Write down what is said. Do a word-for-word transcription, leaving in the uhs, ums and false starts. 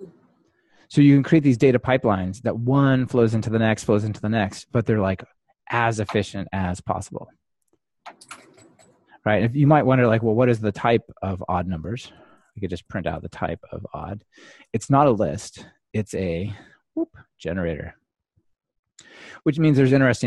So you can create these data pipelines that one flows into the next, flows into the next, but they're like as efficient as possible. Right? If you might wonder, like, well, what is the type of odd numbers? We could just print out the type of odd. It's not a list. It's a whoop, generator, which means there's interesting